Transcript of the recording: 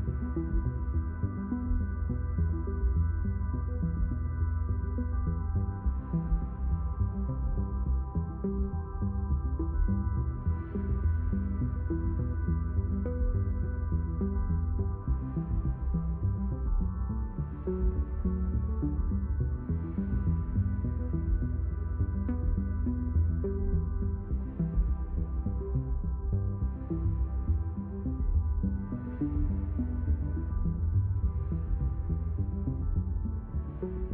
(no speech)